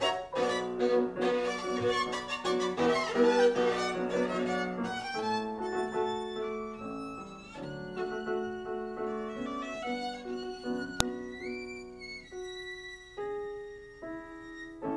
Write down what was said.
(no speech)